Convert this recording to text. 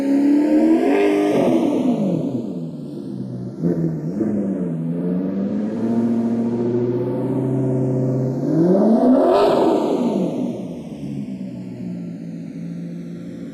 (no speech)